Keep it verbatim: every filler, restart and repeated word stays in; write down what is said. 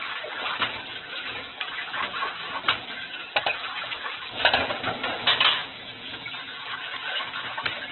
(no speech)